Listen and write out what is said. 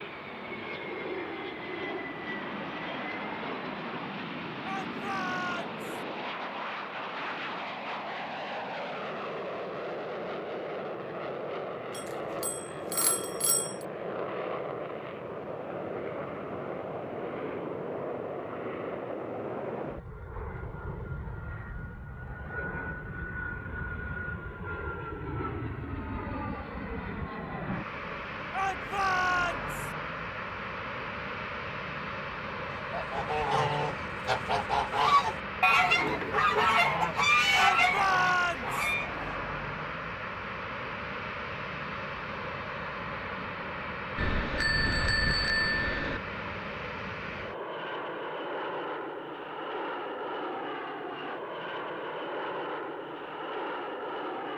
(no speech)